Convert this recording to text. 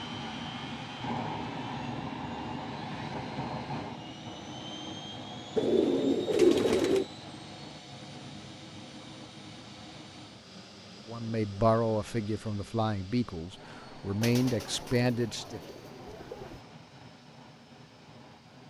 One may borrow a figure from the Flying Beetles, remained expanded stick.